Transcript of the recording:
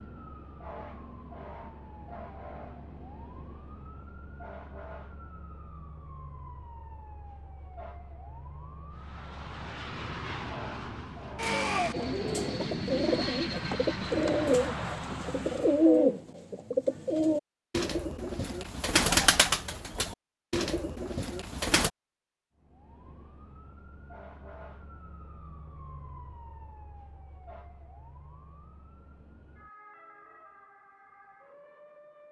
(no speech)